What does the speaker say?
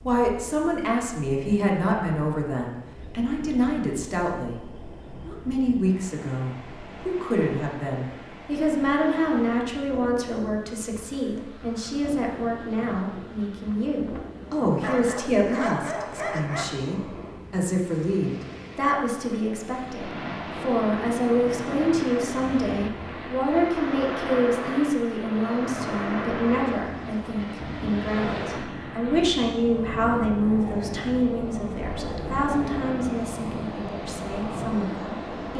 Why, someone asked me if he had not been over then, and I denied it stoutly. Not many weeks ago. Who could it have been? Because Madame How naturally wants her work to succeed, and she is at work now, making you. Oh, here's tea at last, exclaimed she, as if relieved. That was to be expected, for, as I will explain to you someday, water can make caves easily in limestone, but never, I think, in granite. I wish I knew how they move those tiny wings of theirs 1,000 times in a second, people say, some of them.